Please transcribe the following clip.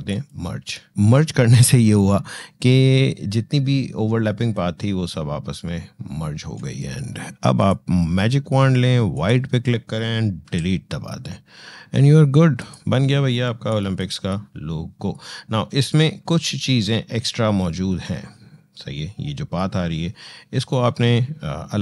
सकते हैं मर्ज करने से ये हुआ कि जितनी भी ओवरलैपिंग पाथ थी वो सब आपस में मर्ज हो गई। एंड अब आप मैजिक वॉन्ड लें, वाइट पे क्लिक करें एंड डिलीट दबा दें एंड यू आर गुड। बन गया भैया आपका ओलंपिक्स का लोगो। नाउ इसमें कुछ चीज़ें एक्स्ट्रा मौजूद हैं, सही है। ये जो पाथ आ रही है इसको आपने